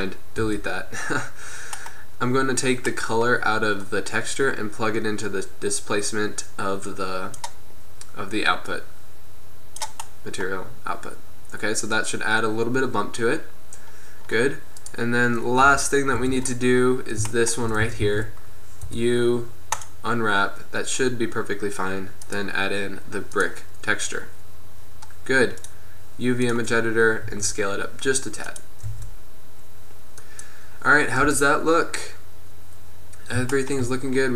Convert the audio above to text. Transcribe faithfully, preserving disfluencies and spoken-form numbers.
and delete that. I'm going to take the color out of the texture and plug it into the displacement of the of the output material output. Okay, so that should add a little bit of bump to it. Good. And then last thing that we need to do is this one right here. You unwrap, that should be perfectly fine. Then add in the brick texture. Good. U V image editor and scale it up just a tad. Alright, how does that look? Everything's looking good.